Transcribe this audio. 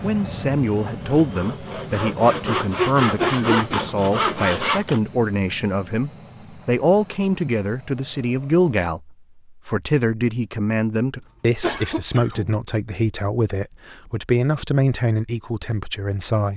When Samuel had told them that he ought to confirm the kingdom to Saul by a second ordination of him, they all came together to the city of Gilgal, for thither did he command them to. This, if the smoke did not take the heat out with it, would be enough to maintain an equal temperature inside.